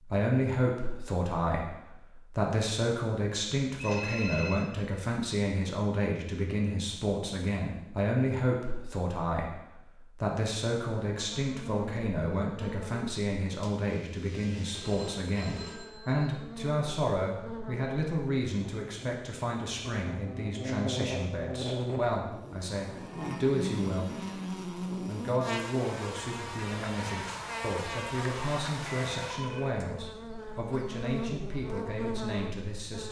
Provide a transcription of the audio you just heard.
I only hope, thought I, that this so-called extinct volcano won't take a fancy in his old age to begin his sports again. I only hope, thought I, that this so-called extinct volcano won't take a fancy in his old age to begin his sports again. And, to our sorrow, we had little reason to expect to find a spring in these transition beds. Well, I say, do as you will, and God reward your superhuman energy. Thought that we were passing through a section of Wales, of which an ancient people gave its name to this system.